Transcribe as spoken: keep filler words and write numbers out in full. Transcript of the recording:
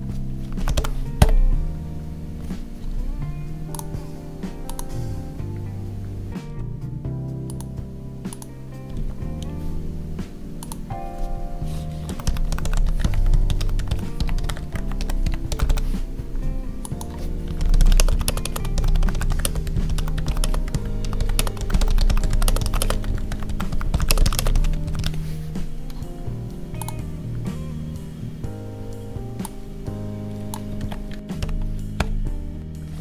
(no speech)